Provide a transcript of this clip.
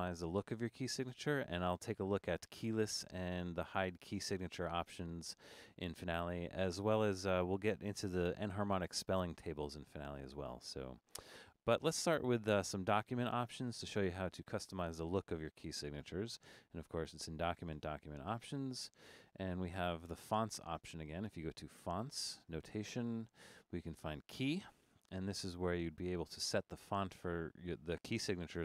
the look of your key signature, and I'll take a look at keyless and the hide key signature options in Finale, as well as we'll get into the enharmonic spelling tables in Finale as well. But let's start with some document options to show you how to customize the look of your key signatures. And of course, it's in Document Options. And we have the Fonts option again. If you go to Fonts, Notation, we can find Key. And this is where you'd be able to set the font for the key signatures